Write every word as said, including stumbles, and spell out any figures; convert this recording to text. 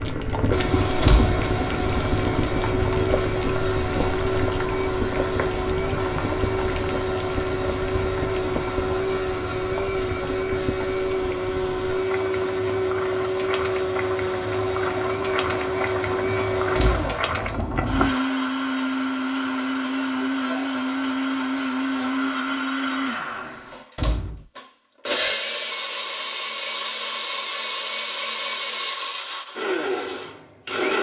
(no speech)